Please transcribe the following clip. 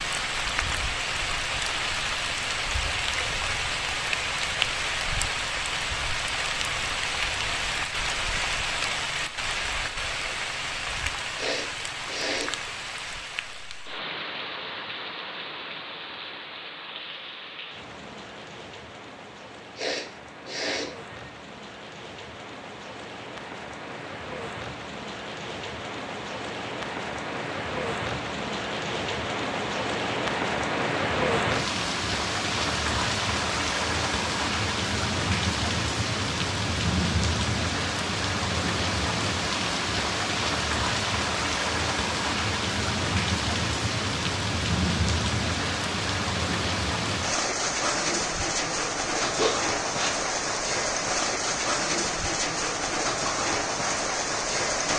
(no speech)